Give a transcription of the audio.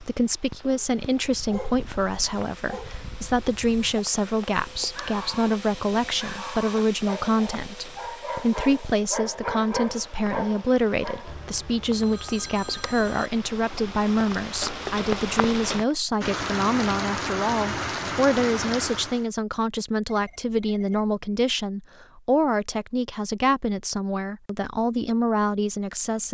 The conspicuous and interesting point for us, however, is that the dream shows several gaps not of recollection, but of original content. In 3 places, the content is apparently obliterated. The speeches in which these gaps occur are interrupted by murmurs. Either the dream is no psychic phenomenon after all, or there is no such thing as unconscious mental activity in the normal condition, or our technique has a gap in it somewhere, that all the immoralities and excesses